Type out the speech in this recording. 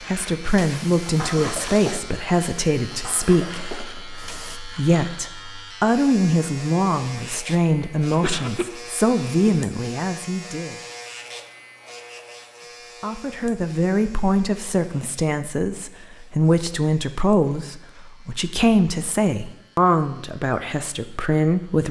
Hester Prynne looked into its face but hesitated to speak. Yet, uttering his long, restrained emotions so vehemently as he did, offered her the very point of circumstances in which to interpose what she came to say. About Hester Prynne with